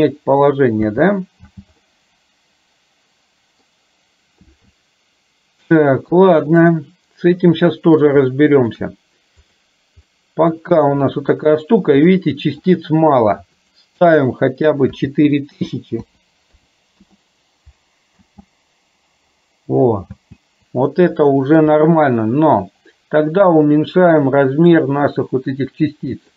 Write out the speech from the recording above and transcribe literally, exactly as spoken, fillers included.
иметь положение, да? Так, ладно. С этим сейчас тоже разберемся. Пока у нас вот такая штука, видите, частиц мало. Ставим хотя бы четыре тысячи. О, вот это уже нормально. Но тогда уменьшаем размер наших вот этих частиц.